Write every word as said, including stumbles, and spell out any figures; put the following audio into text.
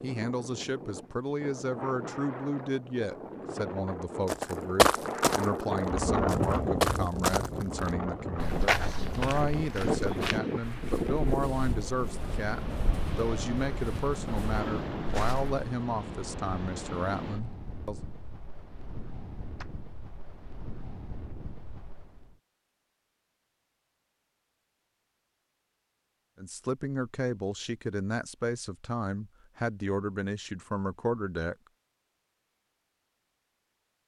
He handles a ship as prettily as ever a true blue did yet, said one of the forecastle group, in replying to some remark of a comrade concerning the commander. Nor I either, said the captain, but Bill Marline deserves the cat. Though as you make it a personal matter, why, I'll let him off this time, Mister Ratman. And slipping her cable, she could in that space of time, had the order been issued from her quarterdeck,